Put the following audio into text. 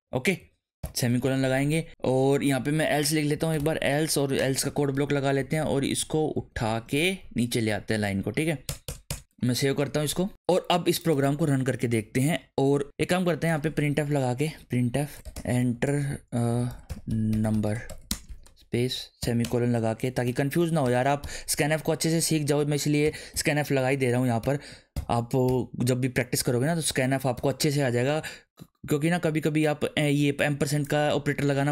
Okay, semicolon लगाएंगे और यहाँ पे मैं एल्स लिख लेता हूँ एक बार, एल्स, और एल्स का कोड ब्लॉक लगा लेते हैं और इसको उठा के नीचे ले आते हैं लाइन को। ठीक है, मैं सेव करता हूँ इसको और अब इस प्रोग्राम को रन करके देखते हैं। और एक काम करते हैं, यहाँ पे प्रिंटफ लगा के, printf enter number space semicolon लगा के, ताकि कंफ्यूज ना हो यार, आप स्कैनएफ को अच्छे से सीख जाओ। मैं इसलिए स्कैनएफ लगा ही दे रहा हूँ यहाँ पर। आप जब भी प्रैक्टिस करोगे ना तो स्कैनएफ आपको अच्छे से आ जाएगा, क्योंकि ना कभी कभी आप ये % का ऑपरेटर लगाना